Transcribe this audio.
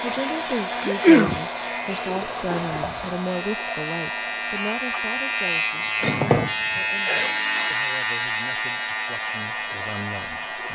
Virginia Gillespie's daughter, her soft brown eyes had a more wistful light, but not a thought of jealousy, or hate, or envy. However, his method of flushing was unknown.